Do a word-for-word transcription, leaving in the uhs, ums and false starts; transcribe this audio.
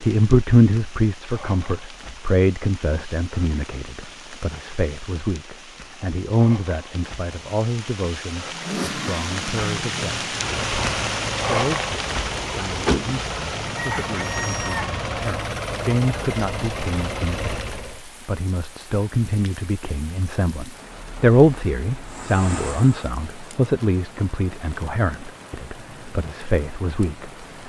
He importuned his priests for comfort, prayed, confessed, and communicated, but his faith was weak, and he owned that, in spite of all his devotion, strong terrors of death. So, James could not be king in faith, but he must still continue to be king in semblance. Their old theory, sound or unsound, was at least complete and coherent, but his faith was weak,